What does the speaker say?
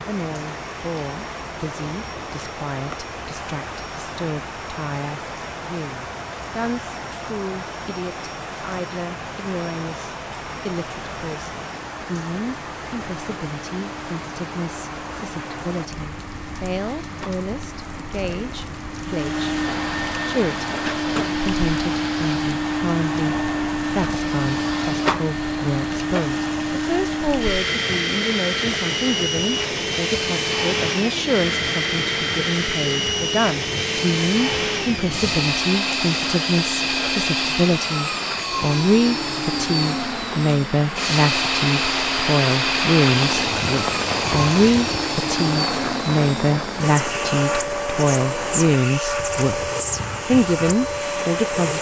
annoy, bore, busy, disquiet, distract, disturb, tire, weary. Dunce, fool, idiot, idler, ignoramus, illiterate person. Meaning: impressibility, sensitiveness, susceptibility. Fail, earnest, gauge, pledge. Surety: contented, friendly, kindly, satisfied, trustful, well disposed. The first 4 words agree in denoting something given or deposited as an assurance of something to be given, paid, or done. Meaning: impressibility, sensitiveness, susceptibility. Ennui, fatigue, labor, lassitude, toil, weariness, work. Ennui, fatigue, labor, lassitude, toil, weariness, work. Thing given or deposited